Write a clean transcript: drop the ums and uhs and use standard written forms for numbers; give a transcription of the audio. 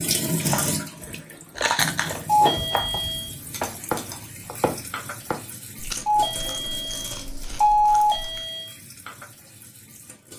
(no speech)